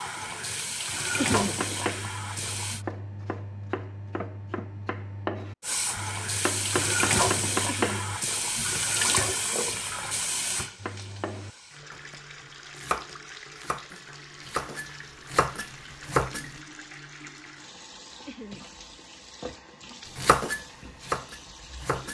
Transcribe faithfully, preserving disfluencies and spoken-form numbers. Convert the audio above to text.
(no speech)